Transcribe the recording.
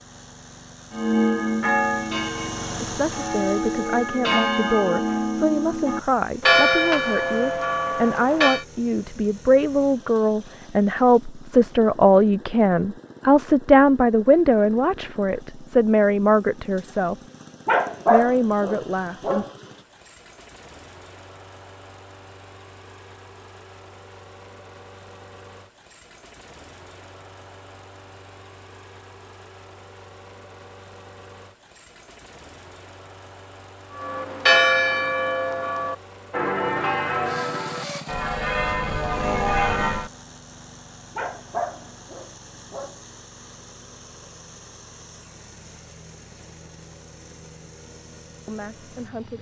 It's necessary because I can't lock the door, so you mustn't cry. Nothing will hurt you. And I want you to be a brave little girl and help sister all you can. I'll sit down by the window and watch for it, said Mary Margaret to herself. Mary Margaret laughed and hunted